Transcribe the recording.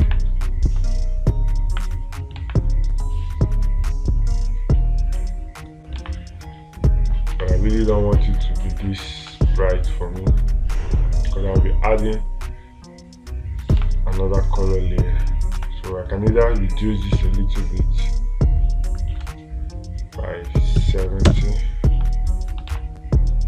But I really don't want it to be this bright for me, because I'll be adding another color layer. So I can either reduce this a little bit by 70